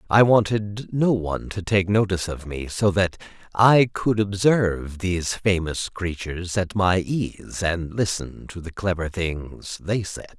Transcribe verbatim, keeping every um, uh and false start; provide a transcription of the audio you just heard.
I wanted no one to take notice of me, so that I could observe these famous creatures at my ease and listen to the clever things they said.